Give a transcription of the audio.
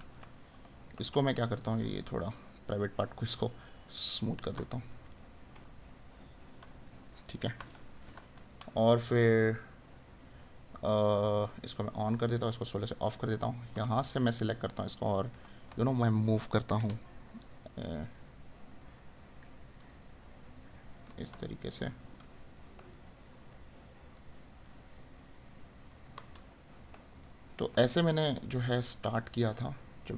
इसको मैं क्या करता हूँ, ये थोड़ा प्राइवेट पार्ट को इसको स्मूथ कर देता हूँ, ठीक है। और फिर इसको मैं ऑन कर देता हूँ, इसको 16 से ऑफ़ कर देता हूँ। यहाँ से मैं सिलेक्ट करता हूँ इसको और मैं मूव करता हूँ इस तरीके से। तो ऐसे मैंने जो है स्टार्ट किया था जब